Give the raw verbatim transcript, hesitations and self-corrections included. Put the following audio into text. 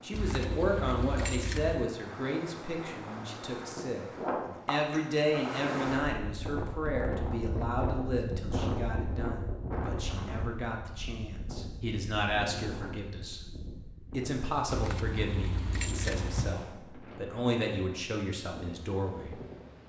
She was at work on what they said was her greatest picture when she took sick. Every day and every night it was her prayer to be allowed to live till she got it done. But she never got the chance. He does not ask your forgiveness. It's impossible to forgive me, he says himself, but only that you would show yourself in his doorway.